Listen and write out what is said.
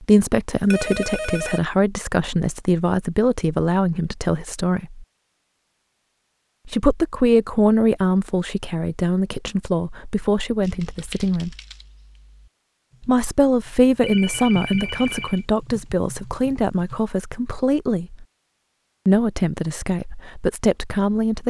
The inspector and the two detectives had a hurried discussion as to the advisability of allowing him to tell his story. She put the queer, cornery armful she carried down on the kitchen floor before she went into the sitting room. My spell of fever in the summer and the consequent doctor's bills have cleaned out my coffers completely. No attempt at escape, but stepped calmly into the